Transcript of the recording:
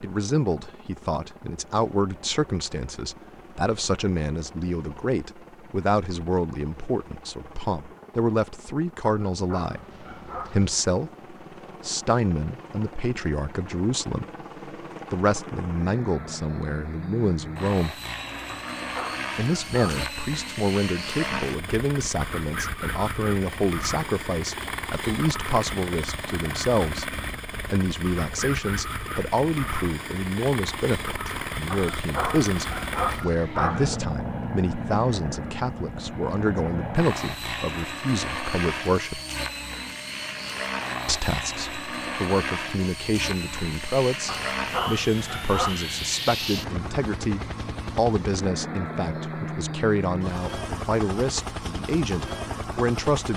It resembled, he thought, in its outward circumstances, that of such a man as Leo the Great, without his worldly importance or pomp. There were left 3 cardinals alive: himself, Steinmann, and the Patriarch of Jerusalem. The rest lay mangled somewhere in the ruins of Rome. In this manner, priests were rendered capable of giving the sacraments and offering the holy sacrifice at the least possible risk to themselves, and these relaxations had already proved an enormous benefit in European prisons, where, by this time, many thousands of Catholics were undergoing the penalty of refusing public worship. Tasks: the work of communication between prelates, missions to persons of suspected integrity, all the business, in fact, which was carried on now at the vital risk of the agent, were entrusted